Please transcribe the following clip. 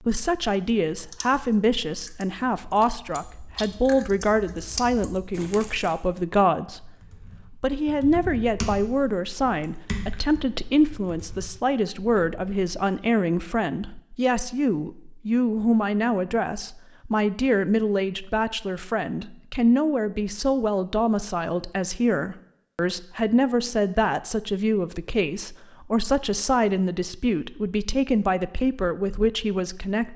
With such ideas, half ambitious and half awestruck, had Bold regarded the silent–looking workshop of the gods. But he had never yet by word or sign attempted to influence the slightest word of his unerring friend. "Yes, you whom I now address, my dear middle–aged bachelor friend, can nowhere be so well domiciled as here." Had never said that such a view of the case, or such a side in the dispute, would be taken by the paper with which he was connected.